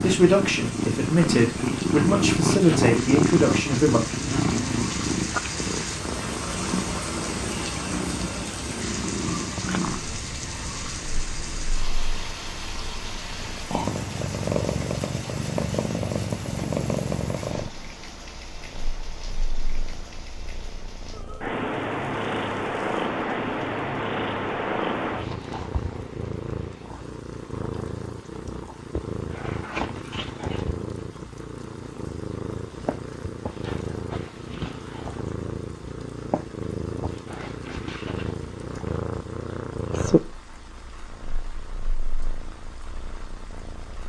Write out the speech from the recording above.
This reduction, if admitted, would much facilitate the introduction of